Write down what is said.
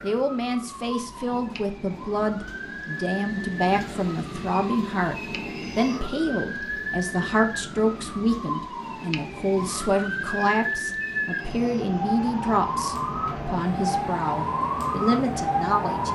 The old man's face filled with the blood dammed back from the throbbing heart, then paled as the heart strokes weakened and the cold sweat of collapse appeared in beady drops upon his brow. Limited knowledge